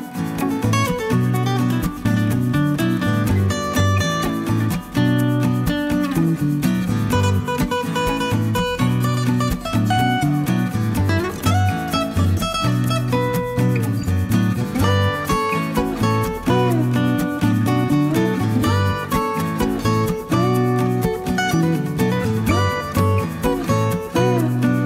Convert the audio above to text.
(no speech)